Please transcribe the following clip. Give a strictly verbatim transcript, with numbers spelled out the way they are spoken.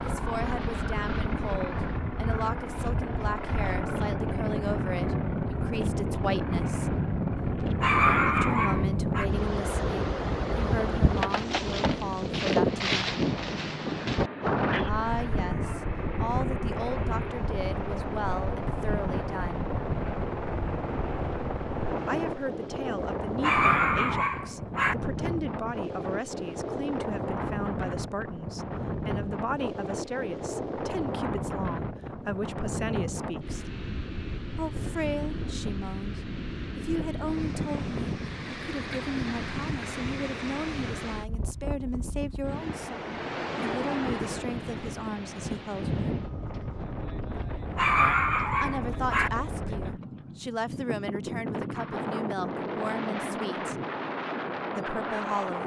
His forehead was damp and cold, and a lock of silken black hair, slightly curling over it, increased its whiteness. After a moment, waiting and listening, he heard her long, low call float out to him. Ah, yes, all that the old doctor did was well and thoroughly done. I have heard the tale of the Nephron Ajax. The pretended body of Orestes claimed to have been found by the Spartans, and of the body of Asterius, ten cubits long, of which Pausanias speaks. Oh, frail, she moaned. If you had only told me, I could have given you my promise, and you would have known he was lying and spared him and saved your own soul. You little knew the strength of his arms as he held her. I never thought to ask you. She left the room and returned with a cup of new milk, warm and sweet. The purple hollow